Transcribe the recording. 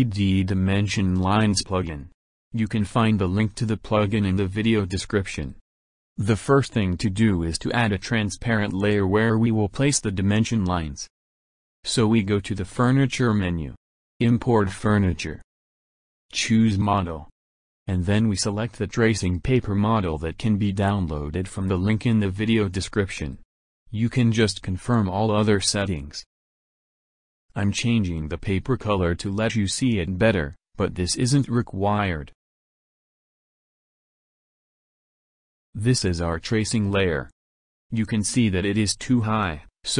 D-Dimension Lines plugin. You can find the link to the plugin in the video description. The first thing to do is to add a transparent layer where we will place the dimension lines. So we go to the Furniture menu. Import Furniture. Choose Model. And then we select the tracing paper model that can be downloaded from the link in the video description. You can just confirm all other settings. I'm changing the paper color to let you see it better, but this isn't required. This is our tracing layer. You can see that it is too high, so